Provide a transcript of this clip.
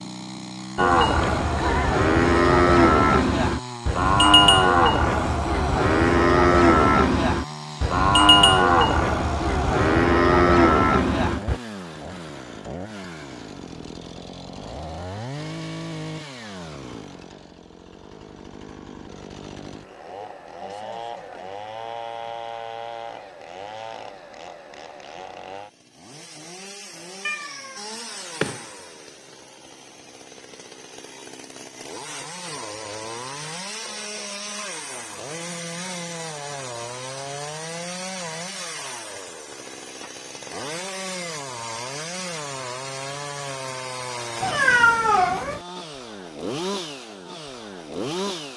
(no speech)